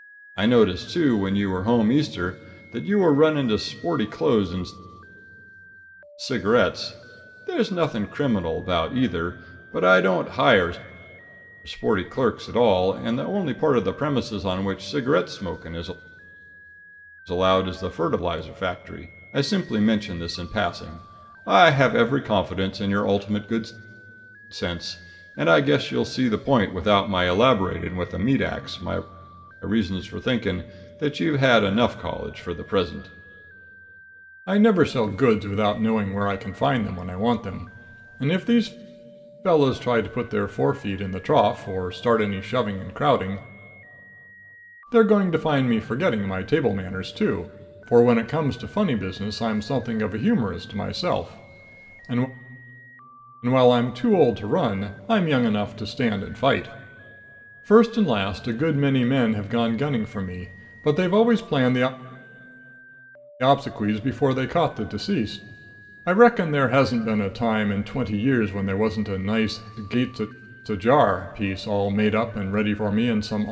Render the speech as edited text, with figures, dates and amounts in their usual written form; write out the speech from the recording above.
I noticed, too, when you were home Easter, that you were running to sporty clothes and cigarettes. There's nothing criminal about either, but I don't hire sporty clerks at all, and the only part of the premises on which cigarette smoking is allowed is the fertilizer factory. I simply mention this in passing. I have every confidence in your ultimate good sense, and I guess you'll see the point without my elaborating with a meat axe my reasons for thinking that you've had enough college for the present. I never sell goods without knowing where I can find them when I want them, and if these fellows try to put their forefeet in the trough or start any shoving and crowding, they're going to find me forgetting my table manners too, for when it comes to funny business I'm something of a humorist myself, and while I'm too old to run, I'm young enough to stand and fight. First and last, a good many men have gone gunning for me, but they've always planned the obsequies before they caught the deceased. I reckon there hasn't been a time in 20 years when there wasn't a nice Gates ajar piece all made up and ready for me in some